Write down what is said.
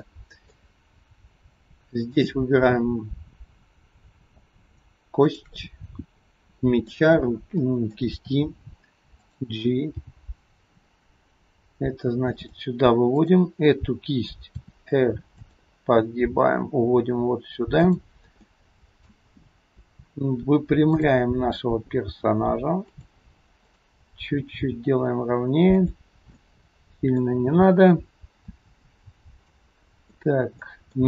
Здесь выбираем кость меча, кисти G. Это значит, сюда выводим эту кисть R, подгибаем, уводим вот сюда. Выпрямляем нашего персонажа. Чуть-чуть делаем ровнее. Сильно не надо. Так.